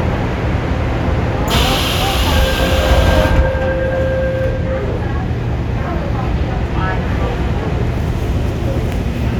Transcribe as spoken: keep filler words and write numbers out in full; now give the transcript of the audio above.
(no speech)